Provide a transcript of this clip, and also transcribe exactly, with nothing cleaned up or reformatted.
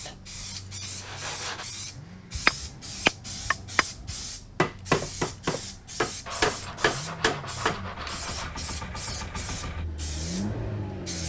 (no speech)